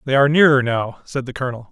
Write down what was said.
"They are nearer now," said the colonel.